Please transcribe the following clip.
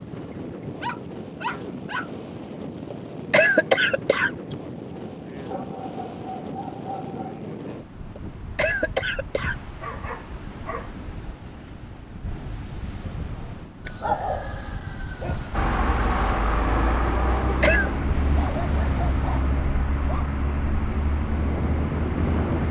(no speech)